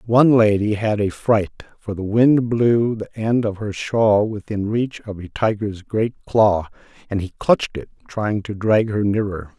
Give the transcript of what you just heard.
One lady had a fright, for the wind blew the end of her shawl within reach of a tiger's great claw, and he clutched it, trying to drag her nearer.